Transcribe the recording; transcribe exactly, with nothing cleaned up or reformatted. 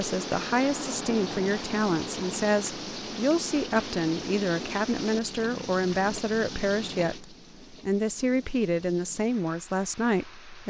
expresses the highest esteem for your talents and says, "You'll see Upton either a cabinet minister or ambassador at Paris yet." And this he repeated in the same words last night.